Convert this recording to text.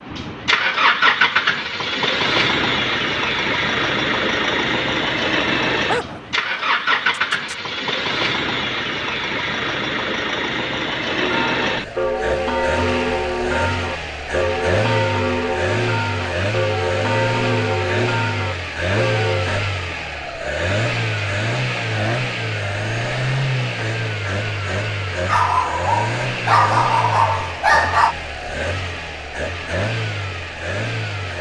(no speech)